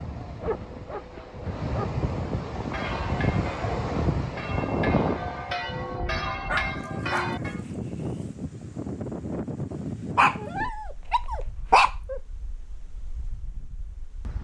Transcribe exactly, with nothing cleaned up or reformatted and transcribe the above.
(no speech)